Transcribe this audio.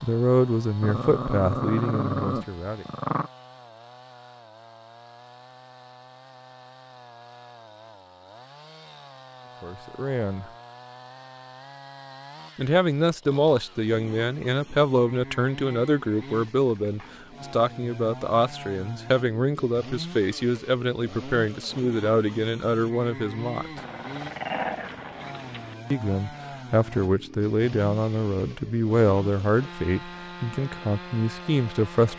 The road was a mere footpath leading in the moisture routing. Of course it ran. And having thus demolished the young man, Anna Pavlovna turned to another group where Bilibin was talking about the Austrians. Having wrinkled up his face, he was evidently preparing to smooth it out again and utter one of his mocks. After which they lay down on the road to bewail their hard fate and concoct new schemes to frustrate